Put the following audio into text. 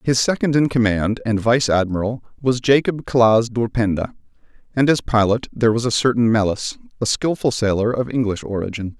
His second-in-command and vice-admiral was Jacob Claaz d'Ulpenda, and as pilot there was a certain Melis, a skillful sailor of English origin.